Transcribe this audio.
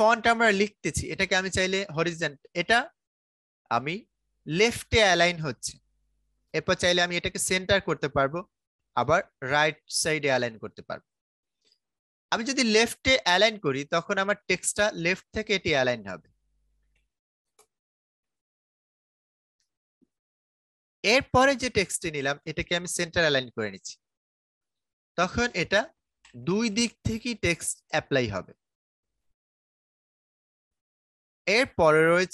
Font আমরা লিখতেছি, এটাকে আমি চাইলে হরিজন্টাল, এটা আমি লেফটে অ্যালাইন হচ্ছে, এরপর চাইলে আমি এটাকে সেন্টার করতে পারবো, আবার রাইট সাইডে অ্যালাইন করতে পারবো। আমি যদি লেফটে অ্যালাইন করি তখন আমার টেক্সটটা লেফট থেকে এটি অ্যালাইন হবে। এরপরে যে টেক্সটটি নিলাম এটাকে আমি সেন্টার অ্যালাইন করে নিচ্ছি, তখন এটা দুই দিক থেকেই টেক্সট অ্যাপ্লাই হবে। এরপরে রয়েছে